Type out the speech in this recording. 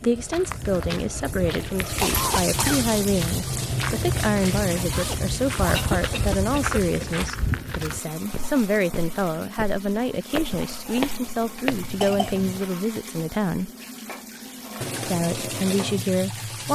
The extensive building is separated from the street by a pretty high railing, the thick iron bars of which are so far apart that in all seriousness, it is said, some very thin fellow had of a night occasionally squeezed himself through to go and pay his little visits in the town. Doubt, and we should hear